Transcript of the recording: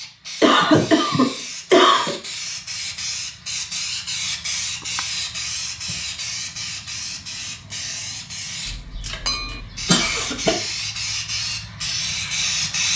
(no speech)